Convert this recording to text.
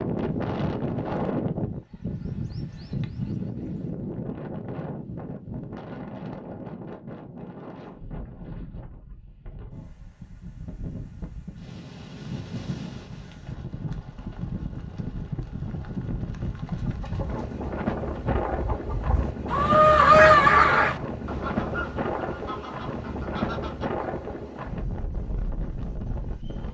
(no speech)